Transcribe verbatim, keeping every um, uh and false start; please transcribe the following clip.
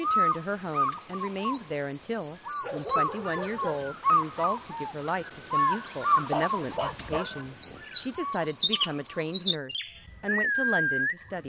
returned to her home and remained there until, when twenty-one years old and resolved to give her life to some useful and benevolent occupation, she decided to become a trained nurse and went to London to study.